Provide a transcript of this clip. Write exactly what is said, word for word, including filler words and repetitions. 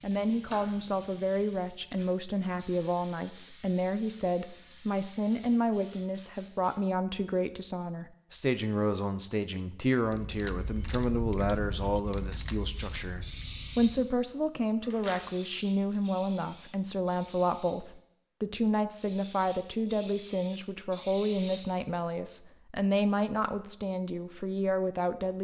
And then he called himself a very wretch and most unhappy of all knights. And there he said, "My sin and my wickedness have brought me unto great dishonor." Staging rows on staging, tier on tier, with interminable ladders all over the steel structure. When Sir Percival came to the recluse, she knew him well enough, and Sir Launcelot both. The two knights signify the two deadly sins which were wholly in this knight Melias, and they might not withstand you, for ye are without deadly